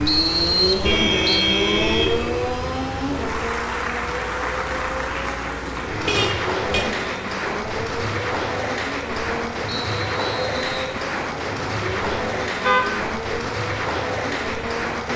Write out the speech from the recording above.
(no speech)